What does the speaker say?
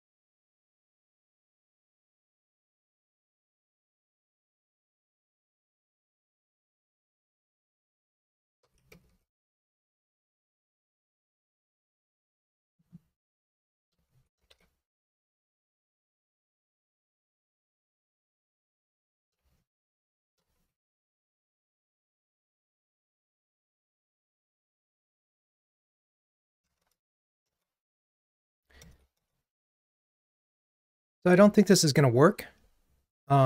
So I don't think this is going to work.